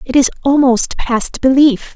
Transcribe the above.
It is almost past belief.